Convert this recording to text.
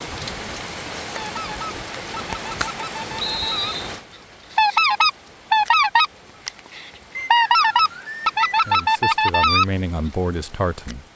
I insisted on remaining on board his tartan.